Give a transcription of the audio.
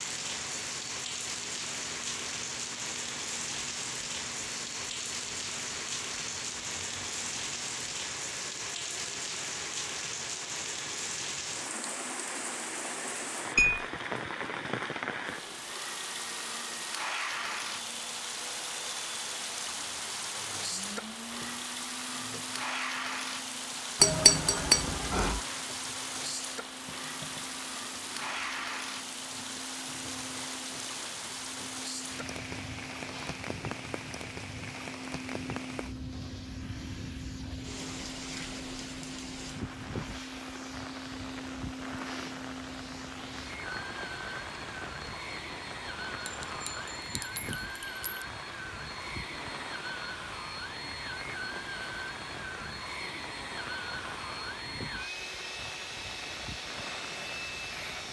(no speech)